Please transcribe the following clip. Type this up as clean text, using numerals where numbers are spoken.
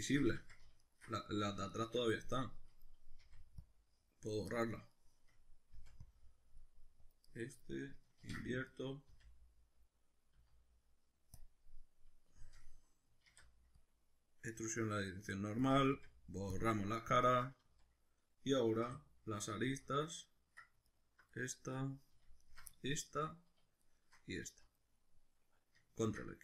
Visible. Las de atrás todavía están. Puedo borrarla. Invierto. Extrusión en la dirección normal. Borramos la cara. Y ahora las aristas. Esta y esta. Control X.